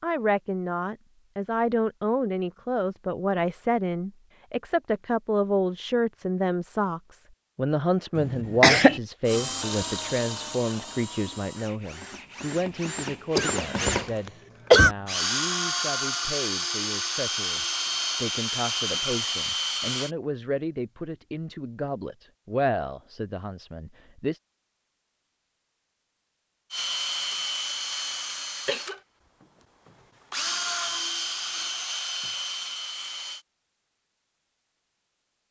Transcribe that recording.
"I reckon not, as I don't own any clothes but what I set in, except a couple of old shirts and them socks." When the huntsman had washed his face so that the transformed creatures might know him, he went into the courtyard and said, "Now you shall be paid for your treachery." They concocted a potion, and when it was ready they put it into a goblet. "Well," said the huntsman, "this